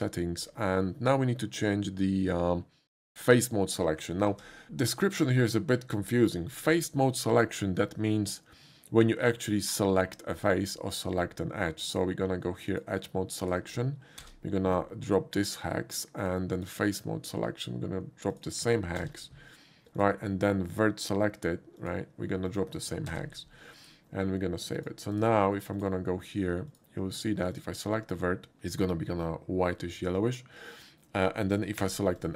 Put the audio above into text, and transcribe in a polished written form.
settings, and now we need to change the face mode selection. Now, description here is a bit confusing. Face mode selection, that means when you actually select a face or select an edge. So we're gonna go here, edge mode selection. We're gonna drop this hex, and then face mode selection. We're gonna drop the same hex, right? And then vert selected, right? We're gonna drop the same hex, and we're gonna save it. So now if I'm gonna go here, you'll see that if I select the vert, it's gonna become a whitish yellowish. And then if I select an